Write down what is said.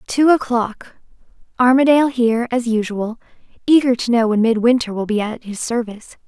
2 o'clock. Armadale here as usual, eager to know when Midwinter will be at his service.